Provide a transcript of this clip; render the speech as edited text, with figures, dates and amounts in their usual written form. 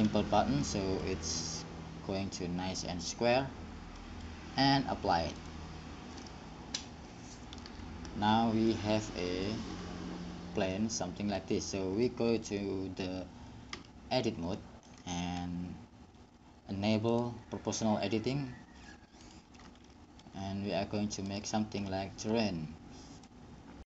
simple pattern, so it's going to nice and square, and apply it. Now we have a plane, something like this. So we go to the edit mode and enable proportional editing, and we are going to make something like terrain.